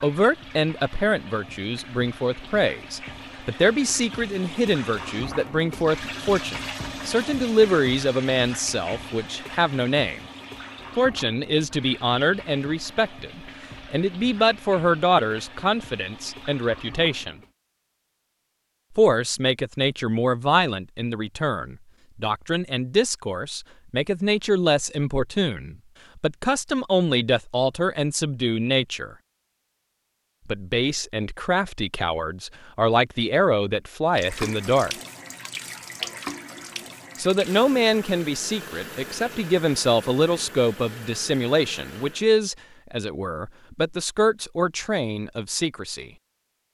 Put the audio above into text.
Overt and apparent virtues bring forth praise, but there be secret and hidden virtues that bring forth fortune, certain deliveries of a man's self which have no name. Fortune is to be honored and respected, and it be but for her daughters confidence and reputation. Force maketh nature more violent in the return. Doctrine and discourse maketh nature less importune. But custom only doth alter and subdue nature. But base and crafty cowards are like the arrow that flieth in the dark. So that no man can be secret except he give himself a little scope of dissimulation, which is, as it were, but the skirts or train of secrecy.